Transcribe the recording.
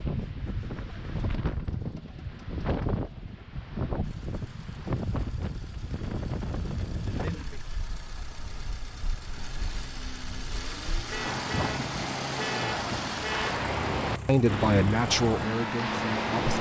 Blinded by a natural arrogance and opposite